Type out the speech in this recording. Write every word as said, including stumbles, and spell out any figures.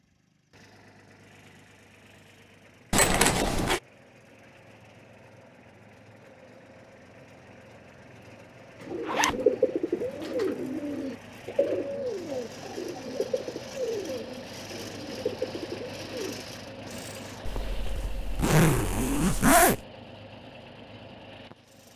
(no speech)